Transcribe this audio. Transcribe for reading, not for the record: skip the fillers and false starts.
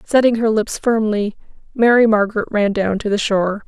Setting her lips firmly, Mary Margaret ran down to the shore.